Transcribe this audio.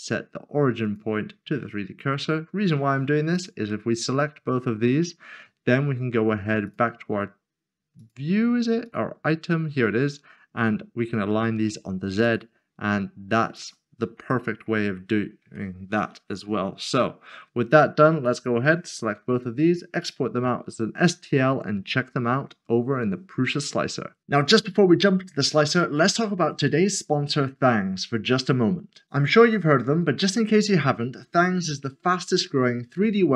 set the origin point to the 3D cursor. The reason why I'm doing this is if we select both of these, then we can go ahead back to our view, our item, here it is, and we can align these on the Z, and that's the perfect way of doing that as well. So with that done, let's go ahead, select both of these, export them out as an STL, and check them out over in the Prusa Slicer. Now, just before we jump into the slicer, let's talk about today's sponsor, Thangs, for just a moment. I'm sure you've heard of them, but just in case you haven't, Thangs is the fastest growing 3D